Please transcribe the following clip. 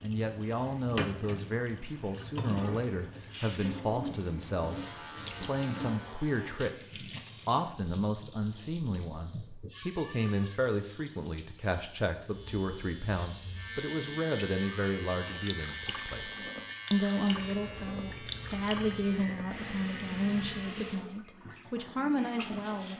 And yet we all know that those very people, sooner or later, have been false to themselves, playing some queer trick, often the most unseemly one. People came in fairly frequently to cash checks of 2 or 3 pounds, but it was rare that any very large dealings took place. Joe on the little cell, sadly gazing out upon the gathering shades of night, which harmonized well with